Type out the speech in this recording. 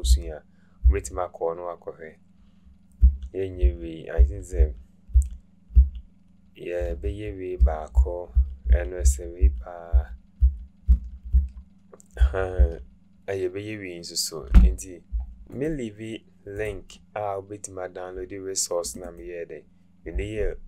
usia wetima ko no akohwe yenyewi I think say yeah be yewi baako eno se we pa aye be yewi nso enti me leave link wetima download the resource na me here dey